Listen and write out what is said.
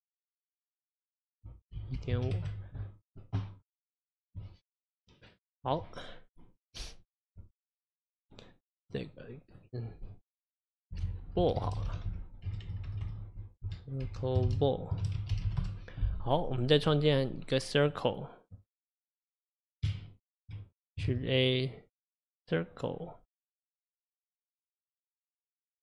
1.5。好，这个ball 好了 ，circle ball。好，我们再创建一个 circle， 去 A circle。